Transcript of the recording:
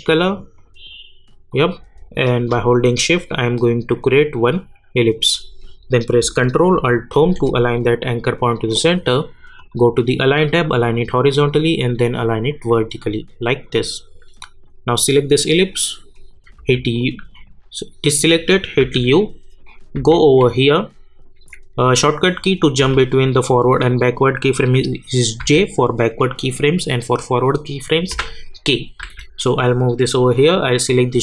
color. Yep. And by holding shift I am going to create one ellipse. Then press Ctrl Alt Home to align that anchor point to the center. Go to the align tab, align it horizontally and then align it vertically like this. Now select this ellipse, hit U, deselect it, hit U, go over here. Shortcut key to jump between the forward and backward keyframe is J, for backward keyframes, and for forward keyframes K. So I'll move this over here. I'll select the